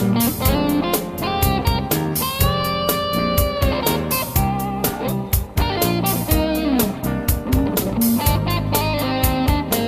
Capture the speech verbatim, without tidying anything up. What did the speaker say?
(no speech)